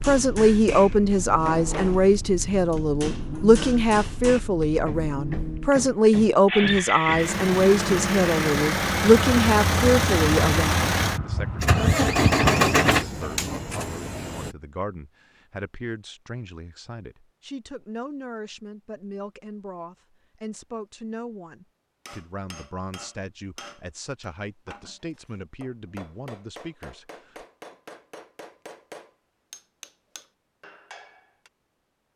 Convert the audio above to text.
Presently he opened his eyes and raised his head a little, looking half fearfully around. The garden had appeared strangely excited. She took no nourishment but milk and broth, and spoke to no one. Round the bronze statue at such a height that the statesman appeared to be one of the speakers.